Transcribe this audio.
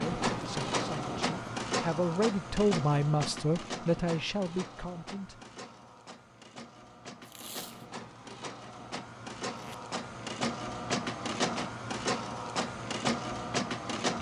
I have already told my master that I shall be content.